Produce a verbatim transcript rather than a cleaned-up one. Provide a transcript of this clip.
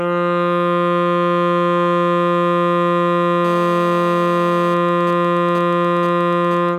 (no speech)